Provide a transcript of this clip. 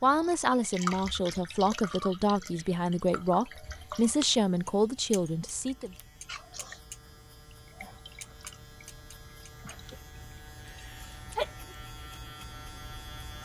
While Miss Allison marshalled her flock of little darkies behind the great rock, Mrs. Sherman called the children to seat them.